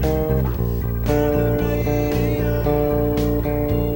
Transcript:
(no speech)